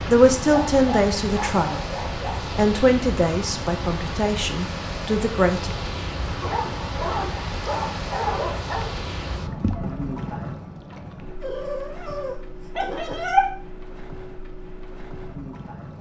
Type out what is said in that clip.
There were still 10 days to the trial, and 20 days by computation to the grating.